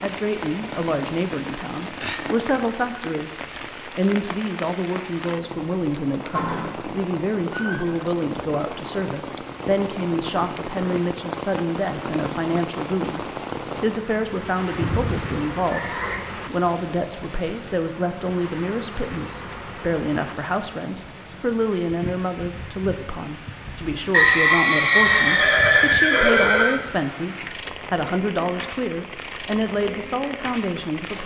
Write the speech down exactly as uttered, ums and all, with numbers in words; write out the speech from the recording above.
At Drayton, a large neighboring town, were several factories, and into these all the working girls from Willington had come, leaving very few who were willing to go out to service. Then came the shock of Henry Mitchell's sudden death and a financial ruin. His affairs were found to be hopelessly involved. When all the debts were paid, there was left only the merest pittance, barely enough for house rent, for Lillian and her mother to live upon. To be sure, she had not made a fortune, but she had paid all their expenses, had a hundred dollars clear, and had laid the solid foundations of a